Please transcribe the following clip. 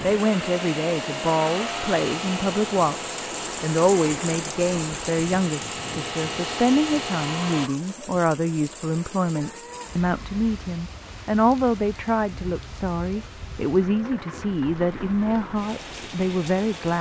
They went every day to balls, plays, and public walks, and always made games their youngest sister for spending her time reading or other useful employment, came out to meet him, and although they tried to look sorry, it was easy to see that in their hearts they were very glad